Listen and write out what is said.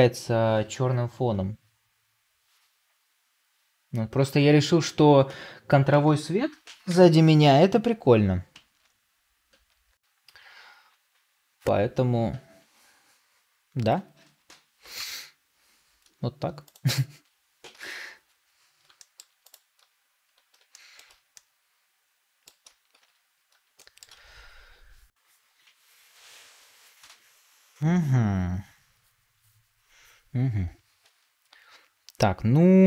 является черным фоном. Просто я решил, что контровой свет сзади меня — это прикольно. Поэтому, да, вот так. Так, ну...